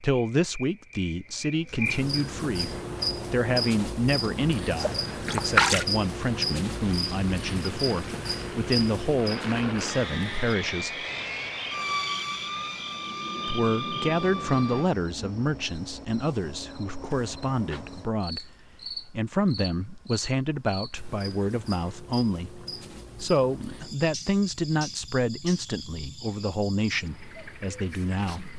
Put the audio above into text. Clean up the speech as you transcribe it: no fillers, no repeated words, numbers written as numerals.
Till this week, the city continued free, there having never any died, except that one Frenchman whom I mentioned before, within the whole 97 parishes. Were gathered from the letters of merchants and others who corresponded abroad, and from them was handed about by word of mouth only, so that things did not spread instantly over the whole nation, as they do now.